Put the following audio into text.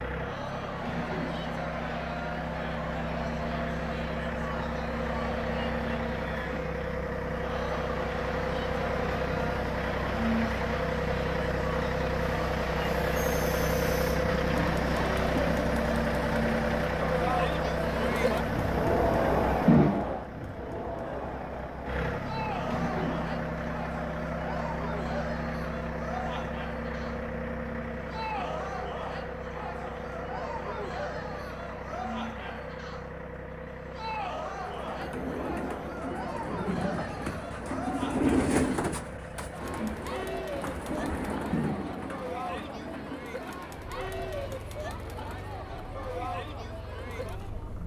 (no speech)